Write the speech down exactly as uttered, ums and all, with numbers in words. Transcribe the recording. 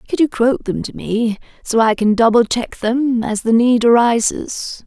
Could you quote them to me, so I can double-check them as the need arises?